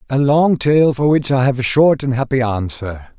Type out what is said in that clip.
A long tale for which I have a short and happy answer.